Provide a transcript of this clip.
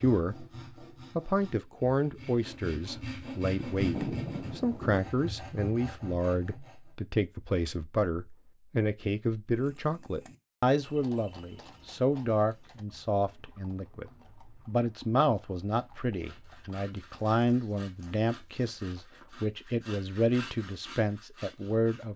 cure, a pint of corned oysters, light weight, some crackers and leaf lard to take the place of butter, and a cake of bitter chocolate. Eyes were lovely, so dark and soft and liquid. But its mouth was not pretty, and I declined one of the damp kisses which it was ready to dispense at word of